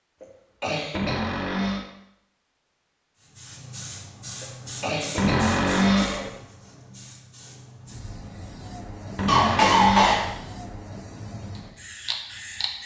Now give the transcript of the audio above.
(no speech)